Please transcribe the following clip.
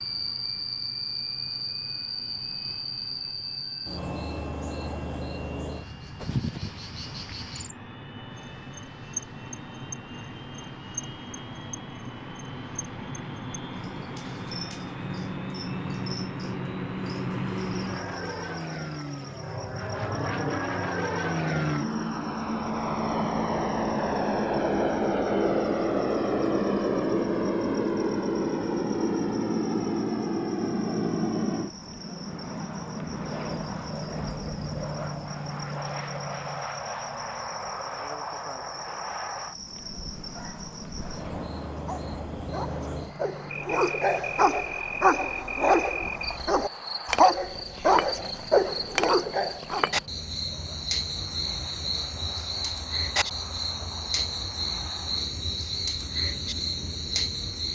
(no speech)